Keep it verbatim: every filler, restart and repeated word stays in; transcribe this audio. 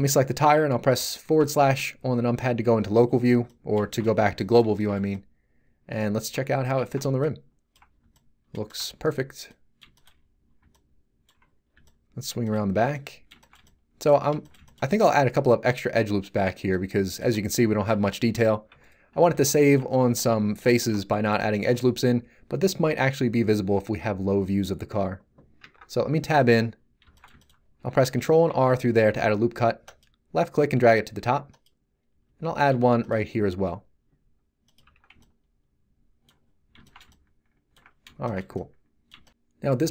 Let me select the tire and I'll press forward slash on the numpad to go into local view, or to go back to global view, I mean. And let's check out how it fits on the rim. Looks perfect. Let's swing around the back. So I'm, I think I'll add a couple of extra edge loops back here because, as you can see, we don't have much detail. I wanted to save on some faces by not adding edge loops in, but this might actually be visible if we have low views of the car. So let me tab in. I'll press Control and R through there to add a loop cut. Left click and drag it to the top. And I'll add one right here as well. All right, cool. Now this